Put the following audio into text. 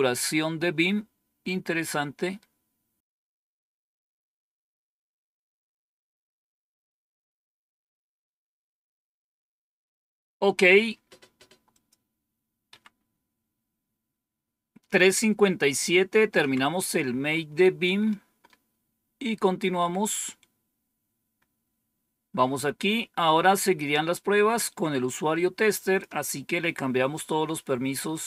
configuración de BIM interesante. Ok. 3:57, terminamos el make de BIM y continuamos. Vamos aquí, ahora seguirían las pruebas con el usuario tester, así que le cambiamos todos los permisos